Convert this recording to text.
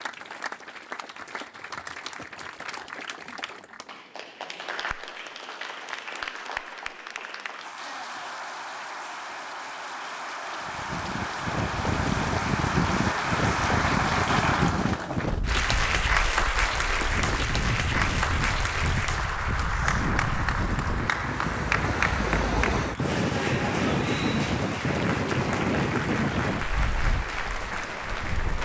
(no speech)